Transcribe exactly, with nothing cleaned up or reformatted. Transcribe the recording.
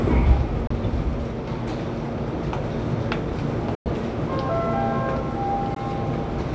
(no speech)